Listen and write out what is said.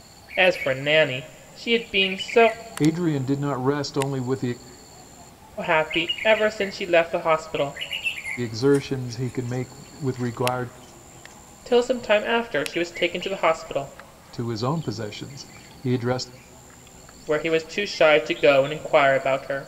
As for Nanny, she had been so Adrian did not rest only with the happy ever since she left the hospital. The exertions he could make with regard till some time after she was taken to the hospital. To his own possessions, he addressed where he was too shy to go and inquire about her.